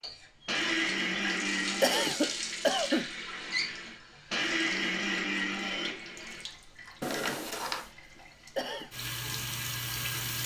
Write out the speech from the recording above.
(no speech)